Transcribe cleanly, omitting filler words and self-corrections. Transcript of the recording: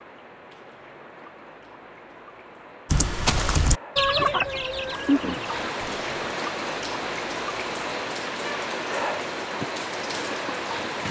(no speech)